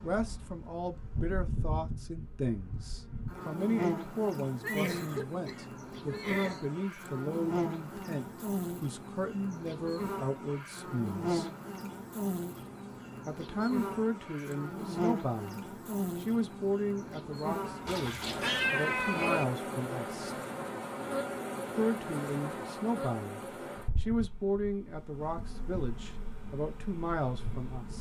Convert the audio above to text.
Rest from all bitter thoughts and things. How many a poor one's blessings went within beneath the low tent, whose curtain never outward swings. At the time referred to in Snowbound, she was boarding at the Rocks village, about 2 miles from us. Referred to in Snowbound, she was boarding at the Rocks village, about 2 miles from us.